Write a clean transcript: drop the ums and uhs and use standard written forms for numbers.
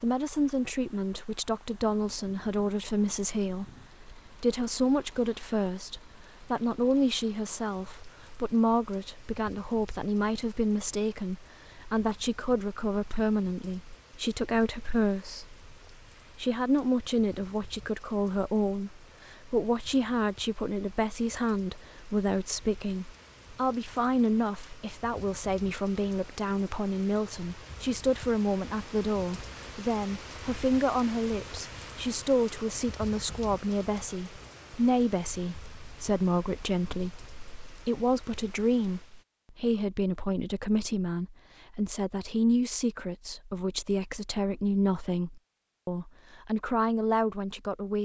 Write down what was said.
The medicines and treatment which Dr. Donaldson had ordered for Mrs. Hale did her so much good at first that not only she herself but Margaret began to hope that he might have been mistaken and that she could recover permanently. She took out her purse. She had not much in it of what she could call her own, but what she had she put into Bessie's hand without speaking. "I'll be fine enough if that will save me from being looked down upon in Milton." She stood for a moment at the door. Then, her finger on her lips, she stole to a seat on the squab near Bessie. "Nay, Bessie," said Margaret gently, "it was but a dream." He had been appointed a committee man, and said that he knew secrets of which the exoteric knew nothing, and crying aloud when she got away